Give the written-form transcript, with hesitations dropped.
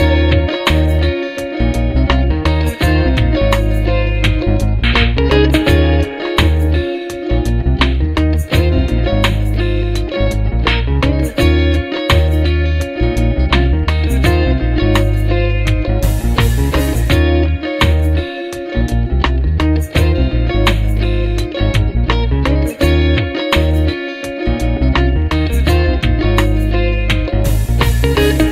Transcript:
(no speech)